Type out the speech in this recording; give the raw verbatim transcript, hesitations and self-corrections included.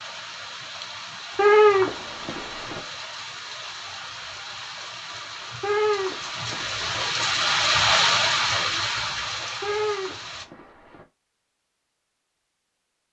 (no speech)